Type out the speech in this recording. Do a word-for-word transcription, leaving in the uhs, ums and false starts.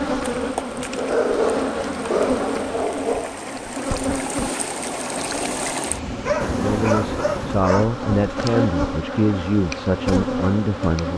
Loneliness, sorrow, and that candy which gives youth such an undefinable